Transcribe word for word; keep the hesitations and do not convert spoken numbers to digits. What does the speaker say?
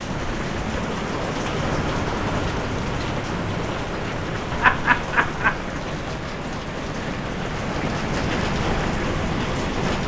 (no speech)